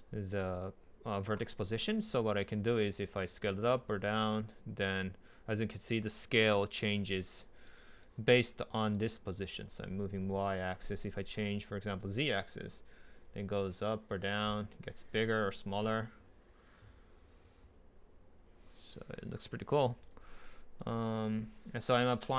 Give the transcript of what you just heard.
vertex position. So what I can do is if I scale it up or down, then as you can see the scale changes based on this position. So I'm moving y-axis. If I change, for example, z-axis, then it goes up or down, gets bigger or smaller. So it looks pretty cool. And so I'm applying